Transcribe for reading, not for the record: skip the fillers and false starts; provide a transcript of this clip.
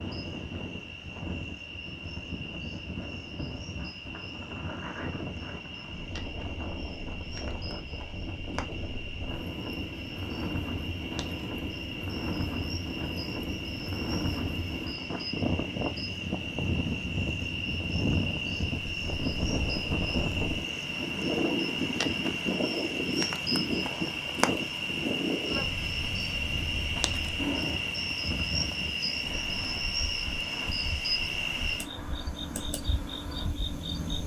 (no speech)